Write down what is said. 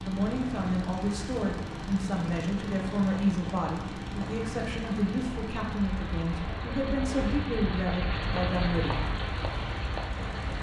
The morning found them all restored, in some measure, to their former ease of body, with the exception of the youthful captain of dragoons, who had been so deeply regretted by Dunwoody.